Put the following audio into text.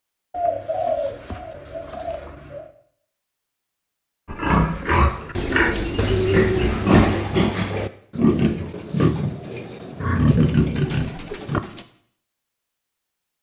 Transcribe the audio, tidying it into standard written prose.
(no speech)